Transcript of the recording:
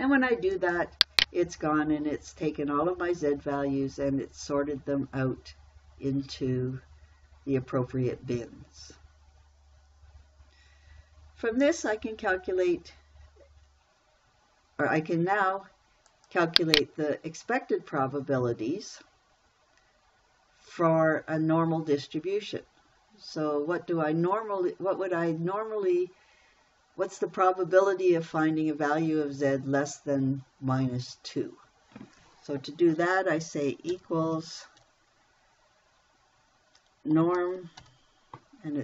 And when I do that, it's gone, and it's taken all of my Z values and it's sorted them out into the appropriate bins. From this, I can calculate, or I can now calculate the expected probabilities for a normal distribution. So what's the probability of finding a value of Z less than -2? So to do that, I say equals norm